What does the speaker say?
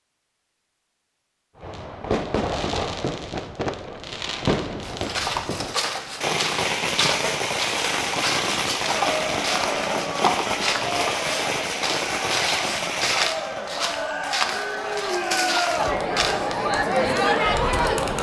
(no speech)